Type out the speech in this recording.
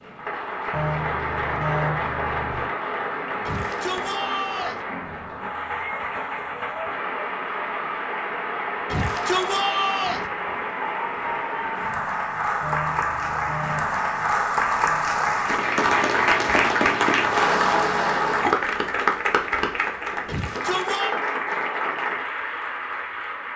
Jamar! Jamar! Jamar!